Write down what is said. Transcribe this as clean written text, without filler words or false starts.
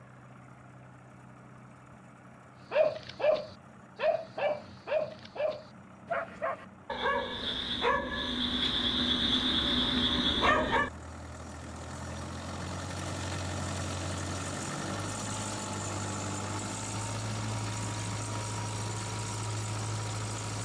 (no speech)